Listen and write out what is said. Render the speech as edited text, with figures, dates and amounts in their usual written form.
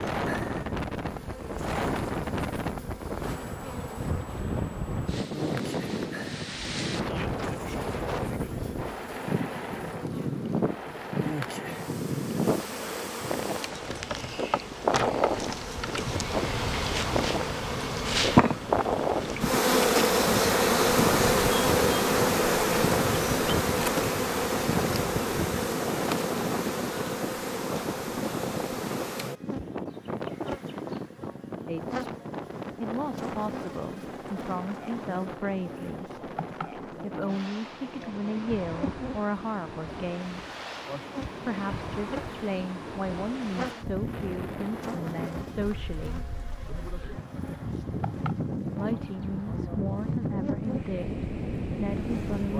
It was possible, and promised himself bravely, if only he could win a yield or a harbour game. Perhaps this explains why one meets so few Princeton men socially. Mighty means more than ever in this. Ned was running